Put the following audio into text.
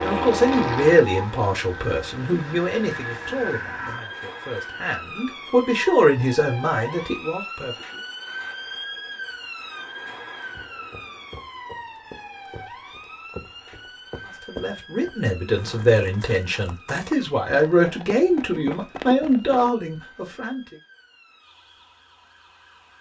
Now, of course, any really impartial person who knew anything at all about the matter at first hand would be sure in his own mind that it was perfectly... must have left written evidence of their intention. That is why I wrote again to you, my own darling, a frantic...